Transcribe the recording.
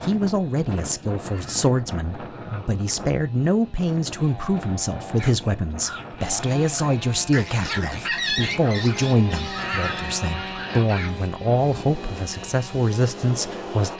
He was already a skillful swordsman, but he spared no pains to improve himself with his weapons. "Best lay aside your steel cap, love, before we join them," Walter said. Thorn, when all hope of a successful resistance was